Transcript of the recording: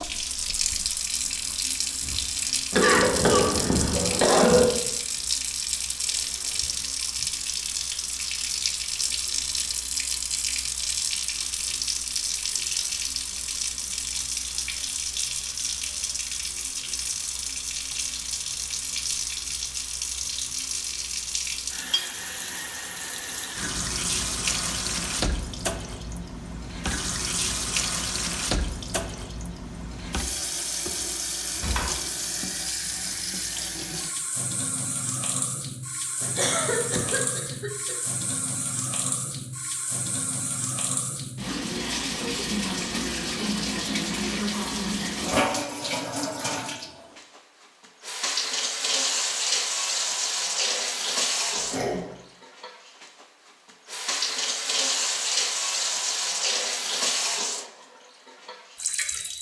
(no speech)